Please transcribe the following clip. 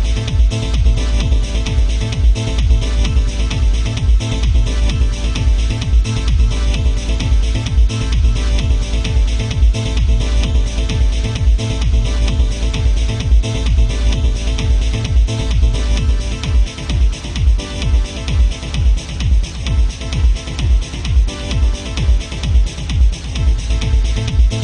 (no speech)